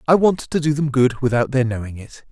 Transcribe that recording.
I want to do them good without their knowing it.